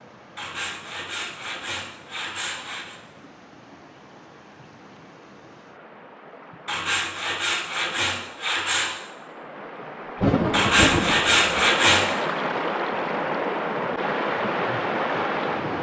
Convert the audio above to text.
(no speech)